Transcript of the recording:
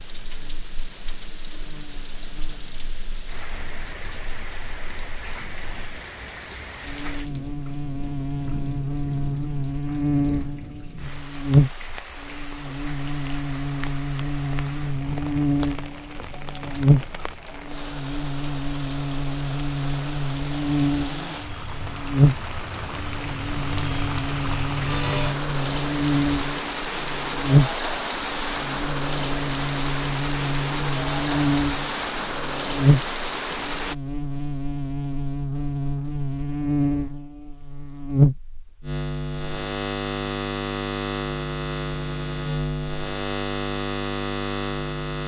(no speech)